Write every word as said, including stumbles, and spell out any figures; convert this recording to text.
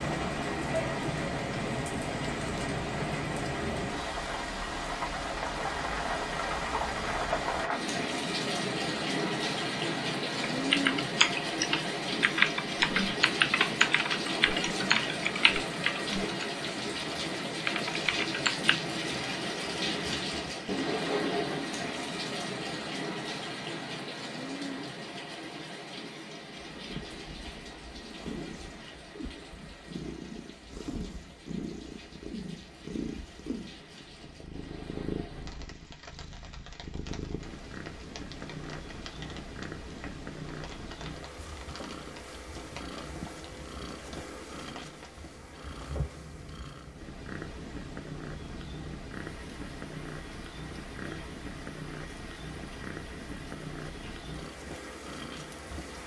(no speech)